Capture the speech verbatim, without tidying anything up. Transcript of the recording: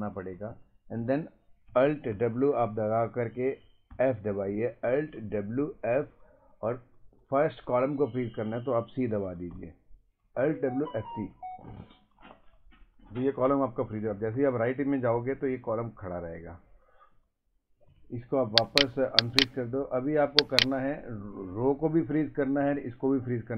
पड़ेगा and then alt W आप दबा करके एफ दबाइए, अल्ट डब्ल्यू एफ, और फर्स्ट कॉलम को फीड करना है तो आप सी दबा दीजिए, अल्ट डब्ल्यू एफ सी, तो ये कॉलम आपका फ्री है। जैसे ही आप राइट में जाओगे तो ये कॉलम खड़ा रहेगा। इसको आप वापस अनफ्रीज कर दो। अभी आपको करना है रो को भी फ्रीज करना है, इसको भी फ्रीज करना है।